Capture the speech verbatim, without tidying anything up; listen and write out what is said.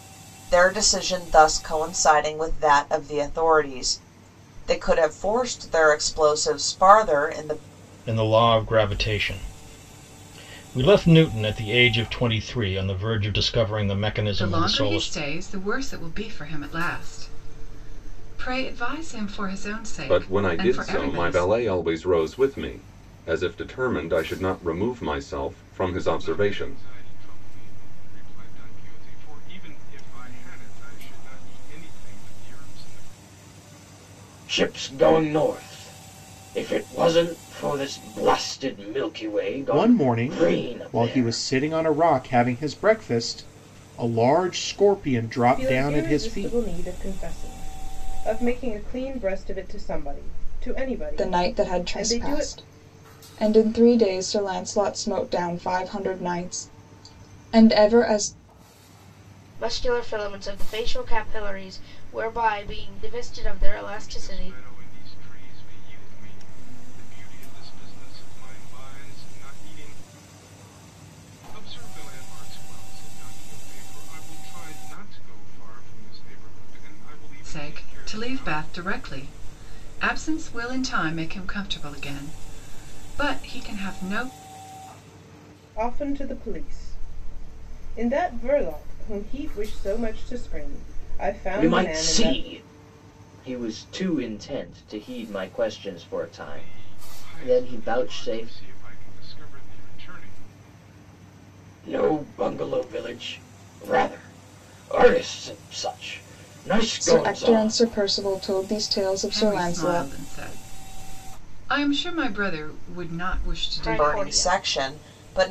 their decision thus coinciding with that of the authorities. They could have forced their explosives farther in the in the law of gravitation. We left Newton at the age of twenty-three on the verge of discovering the mechanism of the solar system. The longer he stays, the worse it will be for him at last. Pray advise him for his own sake. But when I did so, my valet always rose with me, as if determined I should not remove myself from his observation. Ships going north. If it wasn't for this blasted Milky Way gone One morning, while there. he was sitting on a rock having his breakfast, a large scorpion dropped down at his feet. Need of confessing, of making a clean breast of it to somebody, to anybody. The knight that had trespassed. And, and in three days Sir Launcelot smote down five hundred knights. And ever as muscular filaments of the facial capillaries, whereby, being divested of their elasticity, sake, to leave Bath directly. Absence will in time make him comfortable again. But he can have no... Often to the police. In that Verloc, whom he wished so much to screen, I found we might man see. That... He was too intent to heed my questions for a time. Then he vouchsafed... No bungalow village. Rather, artists and such. Nice Sir Ector and Sir Percival told these tales of Henry Sir Launcelot. And said, I am sure my brother would not wish to do burning section, but